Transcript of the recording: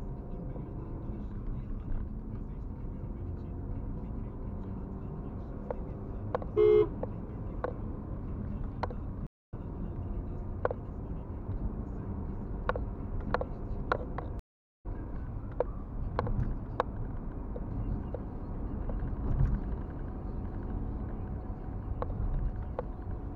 (no speech)